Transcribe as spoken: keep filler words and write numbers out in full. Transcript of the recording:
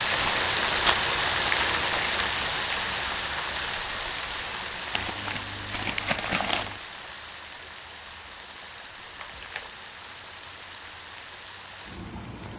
(no speech)